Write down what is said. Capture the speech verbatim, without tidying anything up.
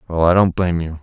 Well, I don't blame you.